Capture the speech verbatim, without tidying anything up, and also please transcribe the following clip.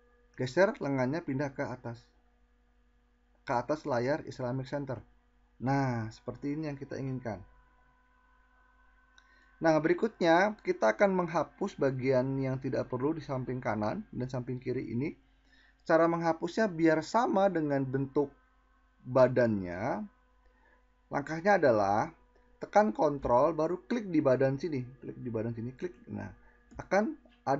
Geser lengannya pindah ke atas. Ke atas layar Islamic Center. Nah, seperti ini yang kita inginkan. Nah, berikutnya kita akan menghapus bagian yang tidak perlu di samping kanan dan samping kiri ini. Cara menghapusnya biar sama dengan bentuk badannya. Langkahnya adalah tekan kontrol baru klik di badan sini, klik di badan sini, klik. Nah, akan